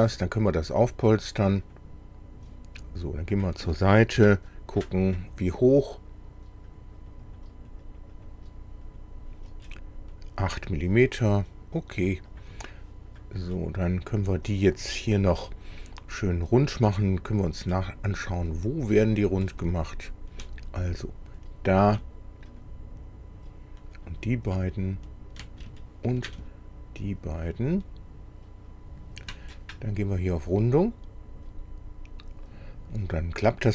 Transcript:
Dann können wir das aufpolstern. So, dann gehen wir zur Seite, gucken, wie hoch. 8 mm. Okay. So, dann können wir die jetzt hier noch schön rund machen. Können wir uns anschauen, wo werden die rund gemacht. Also da und die beiden und die beiden. Dann gehen wir hier auf Rundung und dann klappt das.